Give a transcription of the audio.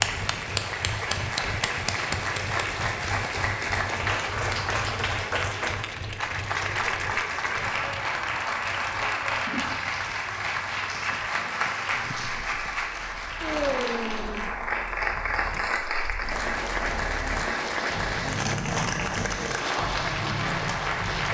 (no speech)